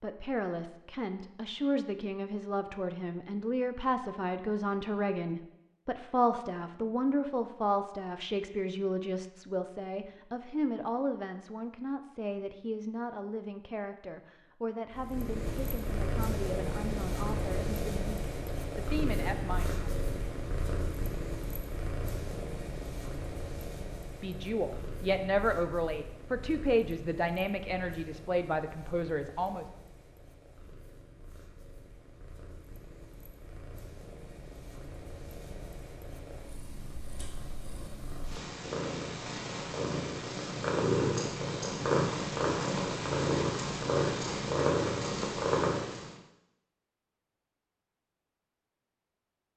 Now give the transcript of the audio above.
But Perillus, Kent, assures the king of his love toward him, and Lear, pacified, goes on to Regan. But Falstaff, the wonderful Falstaff, Shakespeare's eulogists will say, of him at all events one cannot say that he is not a living character, or that having been taken from the comedy of an unknown author is the theme in F minor. Bejeweled, yet never overlaid. For 2 pages, the dynamic energy displayed by the composer is almost...